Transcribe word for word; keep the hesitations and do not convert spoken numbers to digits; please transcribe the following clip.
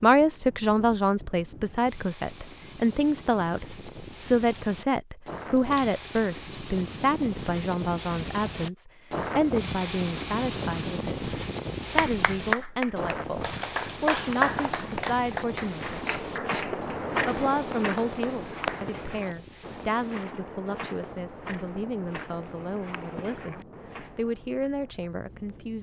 Marius took Jean Valjean's place beside Cosette, and things fell out, so that Cosette, who had at first been saddened by Jean Valjean's absence, ended by being satisfied with it. That is legal and delightful. Fortunatus beside Fortunatus. Applause from the whole table. The excited pair, dazzled with voluptuousness and believing themselves alone, would listen. They would hear in their chamber a confused